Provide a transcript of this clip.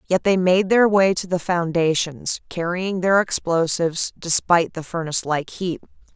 Yet they made their way to the foundations, carrying their explosives despite the furnace-like heat.